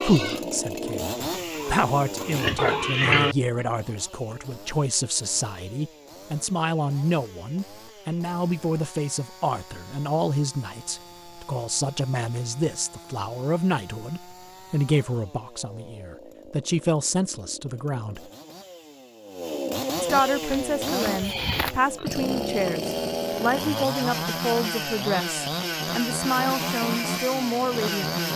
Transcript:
"Who," said Kay, "thou art ill taught to remain a year at Arthur's court with choice of society, and smile on no one, and now before the face of Arthur and all his knights, to call such a man as this the flower of knighthood." And he gave her a box on the ear, that she fell senseless to the ground. His daughter, Princess Helene, passed between the chairs, lightly holding up the folds of her dress, and the smile shone still more radiantly